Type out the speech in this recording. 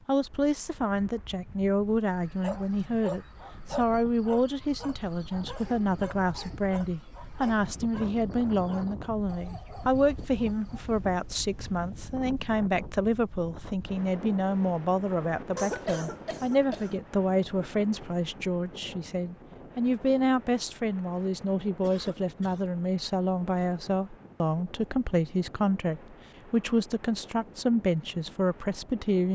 I was pleased to find that Jack knew a good argument when he heard it, so I rewarded his intelligence with another glass of brandy, and asked him if he had been long in the colony. I worked for him for about 6 months, and then came back to Liverpool, thinking there'd be no more bother about the black fellow. "I never forget the way to a friend's place, George," she said, "and you've been our best friend while these naughty boys have left mother and me so long by ourselves." To complete his contract, which was to construct some benches for a Presbyterian